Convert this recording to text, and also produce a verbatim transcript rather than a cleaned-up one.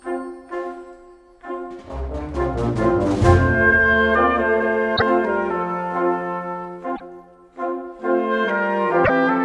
(no speech)